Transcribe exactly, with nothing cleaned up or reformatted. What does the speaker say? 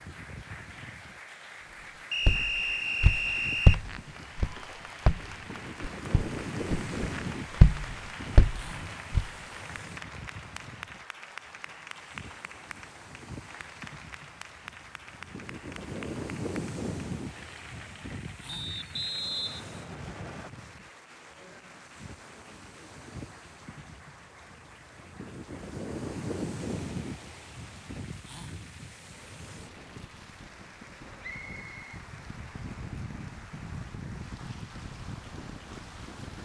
(no speech)